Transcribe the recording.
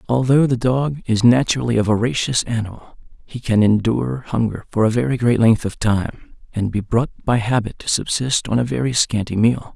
Although the dog is naturally a voracious animal, he can endure hunger for a very great length of time and be brought by habit to subsist on a very scanty meal.